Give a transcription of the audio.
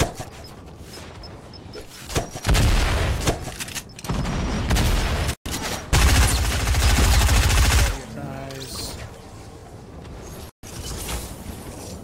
(no speech)